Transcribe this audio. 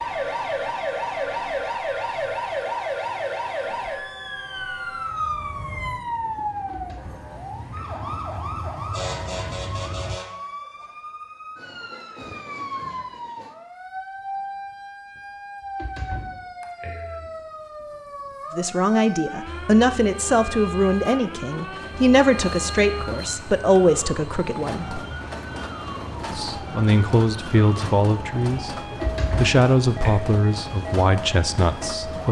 This wrong idea, enough in itself to have ruined any king, he never took a straight course, but always took a crooked one. On the enclosed fields of olive trees, the shadows of poplars, of wide chestnuts,